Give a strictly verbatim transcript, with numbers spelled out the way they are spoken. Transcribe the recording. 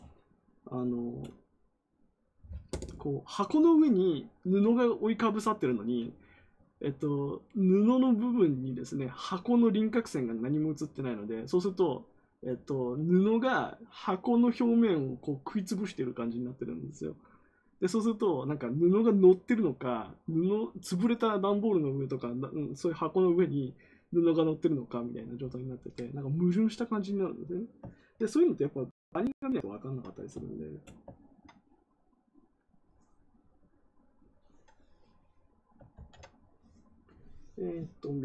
あのこう箱の上に布が覆いかぶさってるのに、えっと、布の部分にですね、箱の輪郭線が何も映ってないので、そうすると、えっと、布が箱の表面をこう食いつぶしている感じになってるんですよ。で、そうすると、なんか布が乗ってるのか、布、潰れた段ボールの上とか、そういう箱の上に布が乗ってるのかみたいな状態になってて、なんか矛盾した感じになるんですね。で、そういうのってやっぱ、アニメが見ないと分かんなかったりするんで。えーっと、